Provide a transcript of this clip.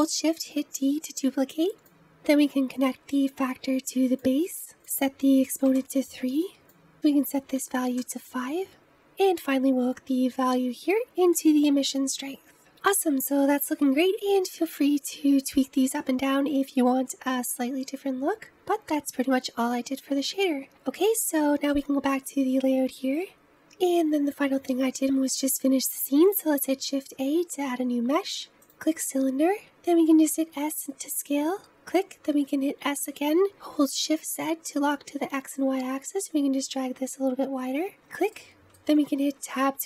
Hold Shift, hit D to duplicate. Then we can connect the factor to the base, set the exponent to 3. We can set this value to 5. And finally, we'll hook the value here into the emission strength. Awesome, so that's looking great, and feel free to tweak these up and down if you want a slightly different look, but that's pretty much all I did for the shader. Okay, so now we can go back to the layout here, and then the final thing I did was just finish the scene. So let's hit Shift A to add a new mesh, click cylinder, then we can just hit S to scale, click, then we can hit S again, hold Shift Z to lock to the X and Y axis. We can just drag this a little bit wider, click, then we can hit Tab